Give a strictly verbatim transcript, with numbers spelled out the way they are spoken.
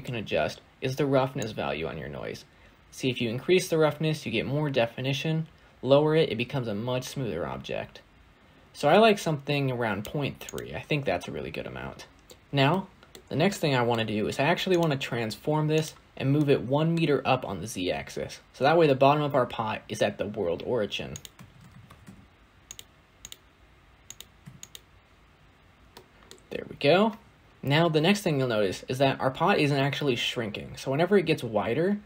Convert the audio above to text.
you can adjust is the roughness value on your noise. See, if you increase the roughness, you get more definition. Lower it, it becomes a much smoother object. So I like something around zero point three. I think that's a really good amount. Now, the next thing I want to do is I actually want to transform this and move it one meter up on the z-axis. So that way the bottom of our pot is at the world origin. There we go. Now the next thing you'll notice is that our pot isn't actually shrinking. So whenever it gets wider,